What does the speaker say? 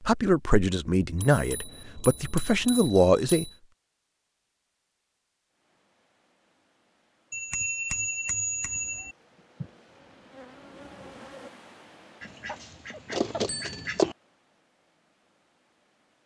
Popular prejudice may deny it, but the profession of the law is a